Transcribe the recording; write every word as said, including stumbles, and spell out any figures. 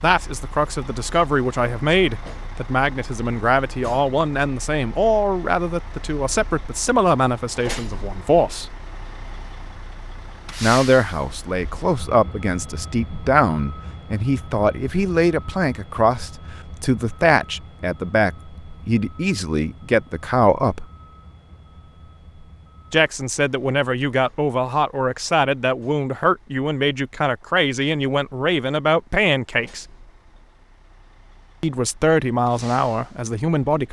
That is the crux of the discovery which I have made, that magnetism and gravity are one and the same, or rather that the two are separate but similar manifestations of one force. Now their house lay close up against a steep down, and he thought if he laid a plank across to the thatch at the back, he'd easily get the cow up. Jackson said that whenever you got over hot or excited, that wound hurt you and made you kind of crazy, and you went raving about pancakes. Speed was thirty miles an hour, as the human body